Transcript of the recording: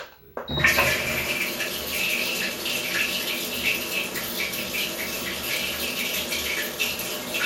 (no speech)